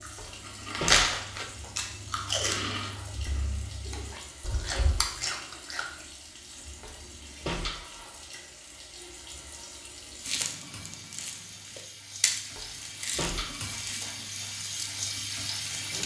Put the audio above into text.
(no speech)